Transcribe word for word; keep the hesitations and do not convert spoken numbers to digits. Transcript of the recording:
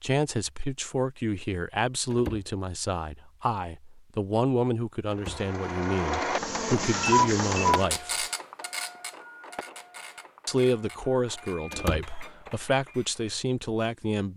Chance has pitchforked you here absolutely to my side. I, the one woman who could understand what you mean, who could give your Mona life. Of the chorus girl type, a fact which they seem to lack the ambition